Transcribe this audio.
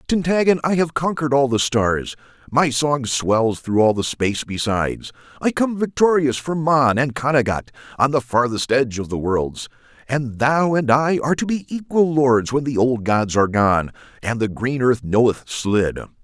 Tintaggon, I have conquered all the stars. My song swells through all the space besides. I come victorious from Mon and Kanagat on the farthest edge of the worlds. And thou and I are to be equal lords when the old gods are gone, and the green earth knoweth Slid.